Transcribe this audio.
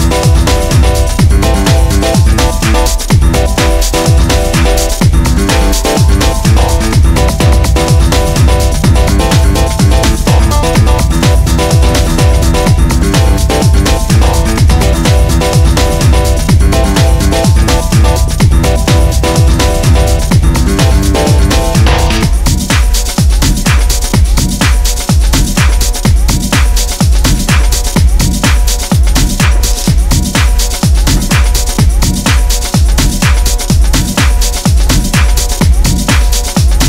(no speech)